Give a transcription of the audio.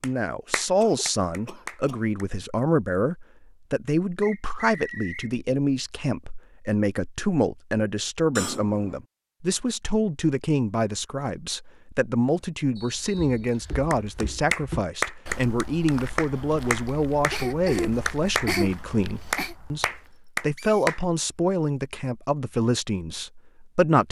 Now, Saul's son agreed with his armor-bearer that they would go privately to the enemy's camp and make a tumult and a disturbance among them. This was told to the king by the scribes, that the multitude were sinning against God as they sacrificed, and were eating before the blood was well washed away, and the flesh was made clean. They fell upon spoiling the camp of the Philistines, but not